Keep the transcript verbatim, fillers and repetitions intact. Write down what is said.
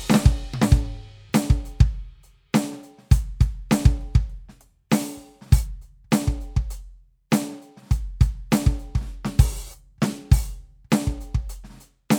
(no speech)